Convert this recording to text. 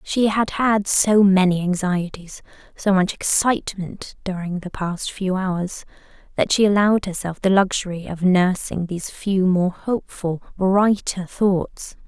She had had so many anxieties, so much excitement during the past few hours, that she allowed herself the luxury of nursing these few more hopeful, brighter thoughts.